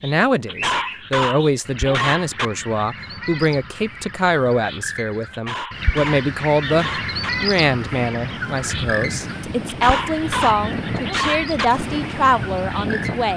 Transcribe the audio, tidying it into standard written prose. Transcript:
And nowadays, there are always the Johannes bourgeois who bring a Cape to Cairo atmosphere with them. What may be called the Rand manner, I suppose. Its elfling song to cheer the dusty traveler on its way.